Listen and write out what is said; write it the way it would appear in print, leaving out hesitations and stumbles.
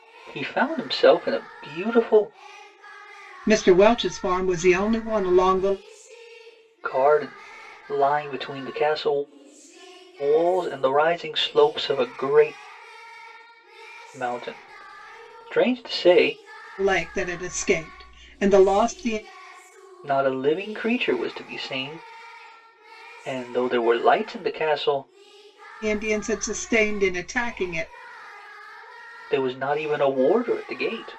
he found himself in a beautiful... Mr. Welch's farm was the only one along the garden, lying between the castle walls and the rising slopes of a great mountain. Strange to say, lake that had escaped, and the lost... Not a living creature was to be seen, and though there were lights in the castle, the Indians had sustained in attacking it. There was not even a warder at the gate.